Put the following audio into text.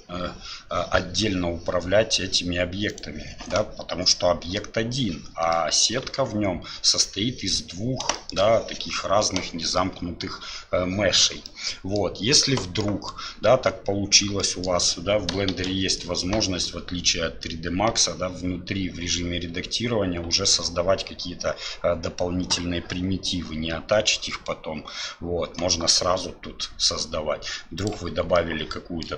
отдельно управлять этими объектами, да, потому что объект один, а сетка в нем состоит из двух, да, таких разных незамкнутых мешей. Вот, если вдруг, да, так получилось у вас, да, в Blender есть возможность, в отличие от 3D Max, да, внутри в режиме редактирования уже создавать какие-то дополнительные примитивы, не оттачить их потом. Вот, можно сразу тут создавать. Вдруг вы добавили какую-то